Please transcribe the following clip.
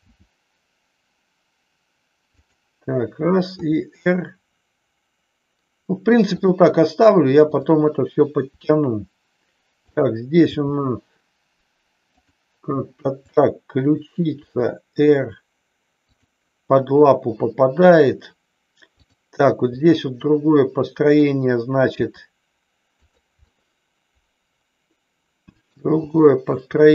Так, раз и R. Ну, в принципе, вот так оставлю, я потом это все подтяну. Так, здесь у нас как-то так, ключица R под лапу попадает. Так, вот здесь вот другое построение, значит, другое построение.